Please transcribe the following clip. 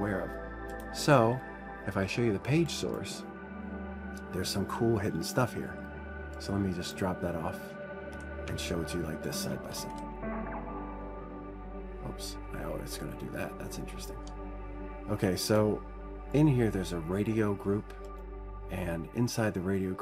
aware of. So, if I show you the page source, there's some cool hidden stuff here. So let me just drop that off and show it to you like this side by side. Oops, it's going to do that. That's interesting. Okay, so in here there's a radio group, and inside the radio